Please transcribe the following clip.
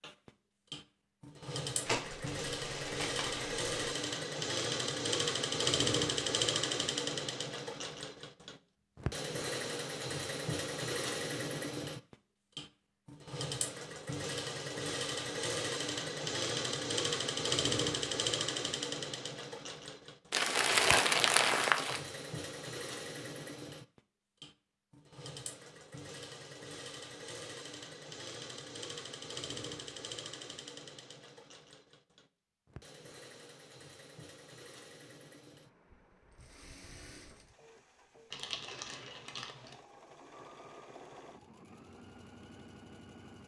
(no speech)